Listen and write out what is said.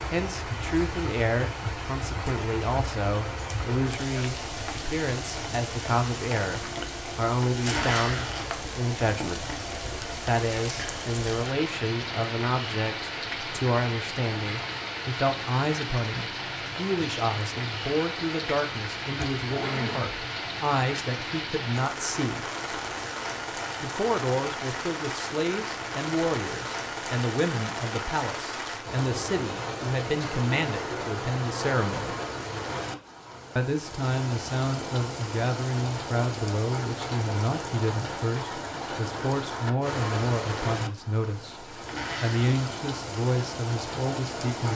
Hence, truth and error, consequently also, illusory appearance as the cause of error, are only to be found in the judgment, that is, in the relation of an object to our understanding. We felt eyes upon him, foolish eyes that bored through the darkness into his woodland heart, eyes that he could not see. The corridors were filled with slaves and warriors, and the women of the palace, and the city who had been commanded to attend the ceremony. By this time the sound of a gathering crowd below, which he had not heeded at first, was forced more and more upon his notice, and the anxious voice of his oldest deacon